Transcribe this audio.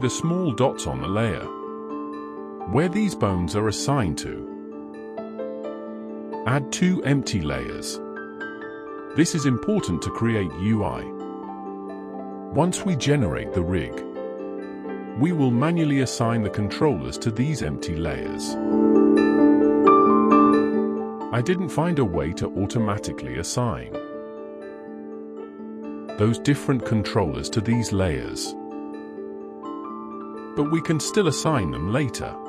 the small dots on the layer, where these bones are assigned to. Add 2 empty layers. This is important to create UI. Once we generate the rig, we will manually assign the controllers to these empty layers. I didn't find a way to automatically assign those different controllers to these layers, but we can still assign them later.